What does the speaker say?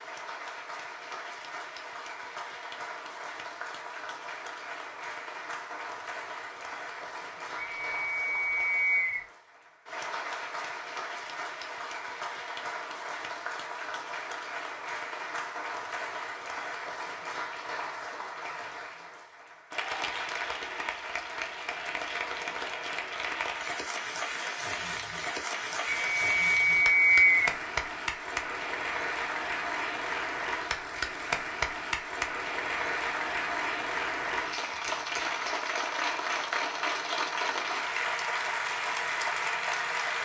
(no speech)